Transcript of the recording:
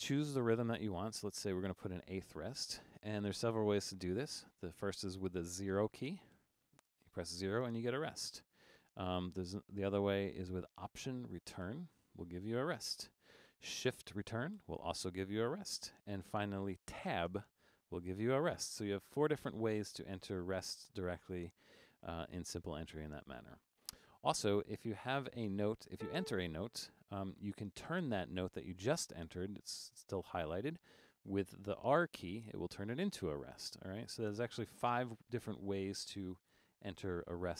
choose the rhythm that you want. So let's say we're going to put an 8th rest, and there's several ways to do this. The first is with the 0 key. You press 0 and you get a rest. The other way is with Option Return, will give you a rest. Shift Return will also give you a rest. And finally, Tab will give you a rest. So you have 4 different ways to enter rest directly in Simple Entry in that manner. Also, if you have a note, if you enter a note, you can turn that note that you just entered, it's still highlighted, with the R key, it will turn it into a rest. All right, so there's actually 5 different ways to enter a rest